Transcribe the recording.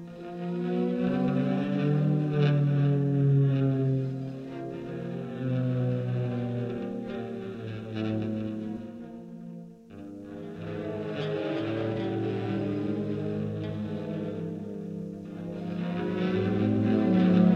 (no speech)